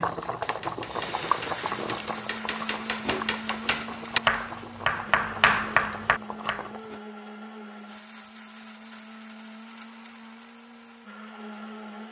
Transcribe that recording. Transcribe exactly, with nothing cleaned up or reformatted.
(no speech)